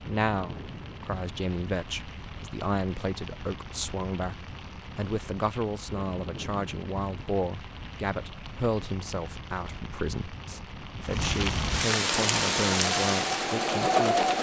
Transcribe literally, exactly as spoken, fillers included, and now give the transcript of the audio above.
"Now," cries Jamie Vetch, as the iron-plated oak swung back, and with the guttural snarl of a charging wild boar, Gabbett hurled himself out of the prison, said she, turning upon her a burning glance, rich and sweet.